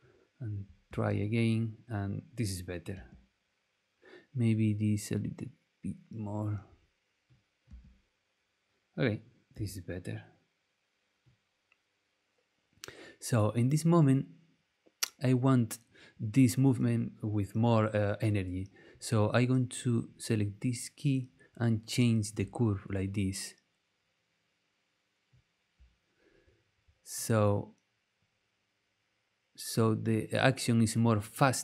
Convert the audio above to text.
and try again, and this is better. Maybe this a little bit more. Okay, this is better. So in this moment I want this movement with more energy, so I'm going to select this key and change the curve like this. So the action is more fast